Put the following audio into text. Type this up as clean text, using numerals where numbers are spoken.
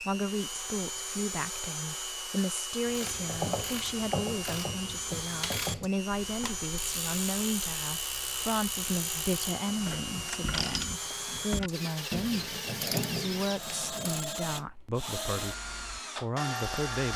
Marguerite's thoughts flew back to him, the mysterious hero whom she had always unconsciously loved, when his identity was still unknown to her. France's most bitter enemy, said Hélène. All the more dangerous, because he works in the dark. Both the parties were on the third day